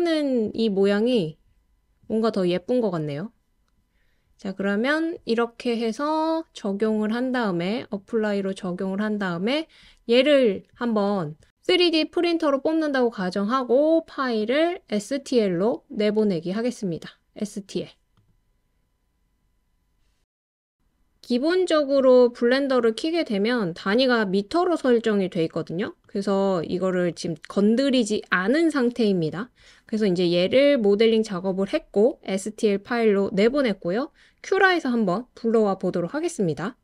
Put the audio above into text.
는 이 모양이 뭔가 더 예쁜 것 같네요. 자, 그러면 이렇게 해서 적용을 한 다음에 어플라이로 적용을 한 다음에 얘를 한번 3D 프린터로 뽑는다고 가정하고 파일을 STL로 내보내기 하겠습니다. STL. 기본적으로 블렌더를 켜게 되면 단위가 미터로 설정이 돼 있거든요. 그래서 이거를 지금 건드리지 않은 상태입니다. 그래서 이제 얘를 모델링 작업을 했고 STL 파일로 내보냈고요. 큐라에서 한번 불러와 보도록 하겠습니다.